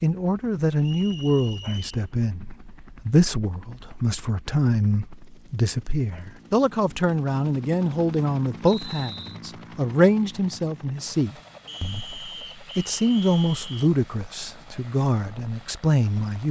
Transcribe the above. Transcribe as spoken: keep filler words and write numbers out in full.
in order that a new world may step in. This world must for a time disappear. Dólokhov turned round and, again holding on with both hands, arranged himself in his seat. It seemed almost ludicrous to guard and explain my